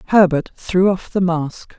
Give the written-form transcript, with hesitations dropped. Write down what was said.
Herbert threw off the mask.